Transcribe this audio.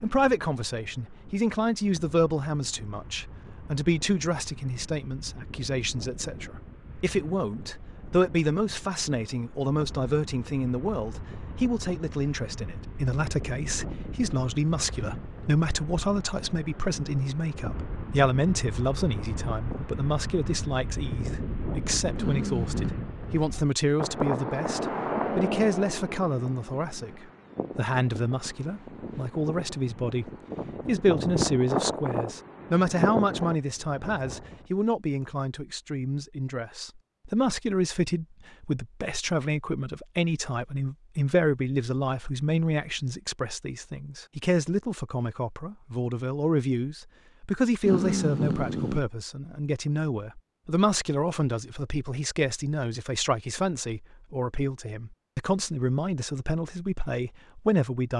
In private conversation, he's inclined to use the verbal hammers too much, and to be too drastic in his statements, accusations, etc. If it won't, though it be the most fascinating or the most diverting thing in the world, he will take little interest in it. In the latter case, he's largely muscular, no matter what other types may be present in his makeup. The Alimentive loves an easy time, but the muscular dislikes ease, except when exhausted. He wants the materials to be of the best, but he cares less for colour than the Thoracic. The hand of the muscular, like all the rest of his body, is built in a series of squares. No matter how much money this type has, he will not be inclined to extremes in dress. The muscular is fitted with the best travelling equipment of any type and invariably lives a life whose main reactions express these things. He cares little for comic opera, vaudeville or reviews because he feels they serve no practical purpose and get him nowhere. The muscular often does it for the people he scarcely knows if they strike his fancy or appeal to him. They constantly remind us of the penalties we pay whenever we